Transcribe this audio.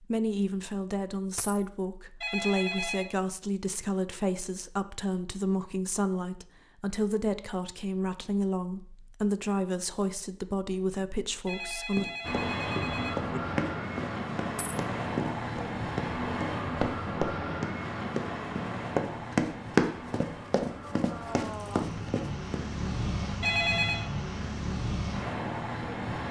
Many even fell dead on the sidewalk and lay with their ghastly discoloured faces upturned to the mocking sunlight until the dead cart came rattling along, and the drivers hoisted the body with their pitchforks on the...